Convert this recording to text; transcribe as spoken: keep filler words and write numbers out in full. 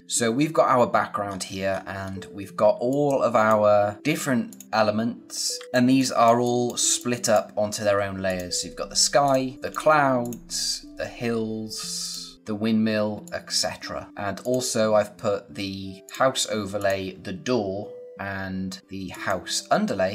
So we've got our background here and we've got all of our different elements, and these are all split up onto their own layers. So you've got the sky, the clouds, the hills, the windmill, et cetera. And also I've put the house overlay, the door, and the house underlay